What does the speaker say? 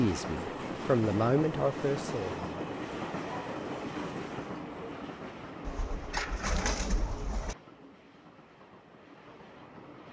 pleased me from the moment I first saw him.